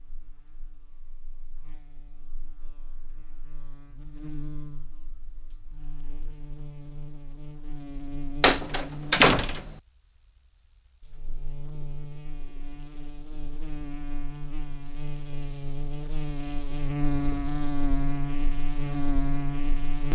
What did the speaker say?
(no speech)